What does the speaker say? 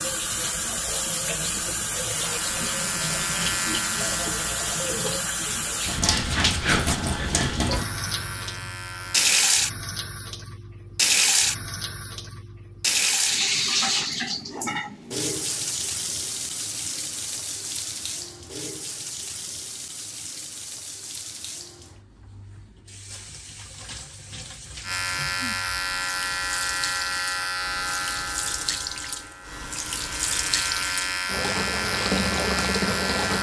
(no speech)